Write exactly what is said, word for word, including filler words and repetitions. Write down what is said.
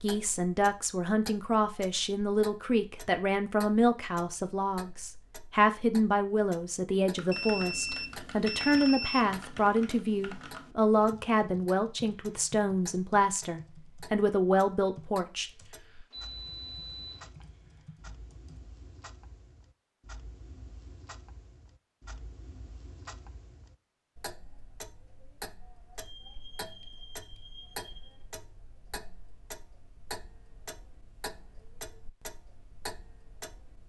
Geese and ducks were hunting crawfish in the little creek that ran from a milk house of logs, half hidden by willows at the edge of the forest, and a turn in the path brought into view a log cabin well chinked with stones and plaster, and with a well-built porch.